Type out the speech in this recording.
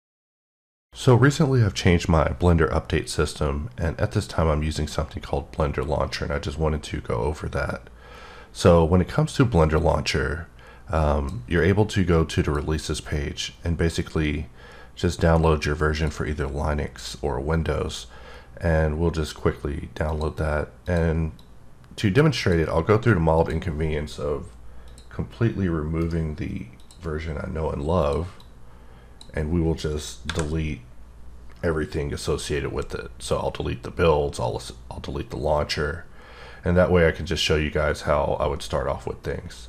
So recently I've changed my Blender update system, and at this time I'm using something called Blender Launcher, and I just wanted to go over that. So when it comes to Blender Launcher, you're able to go to the releases page and basically just download your version for either Linux or Windows, and we'll just quickly download that. And to demonstrate it, I'll go through the mild inconvenience of completely removing the version I know and love, and we will just delete everything associated with it. So I'll delete the builds, I'll delete the launcher, and that way I can just show you guys how I would start off with things.